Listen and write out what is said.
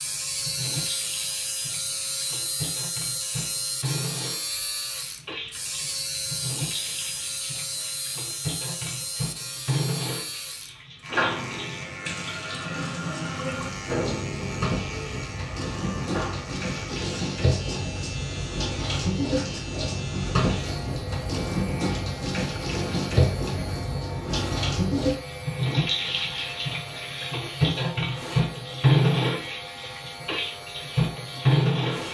(no speech)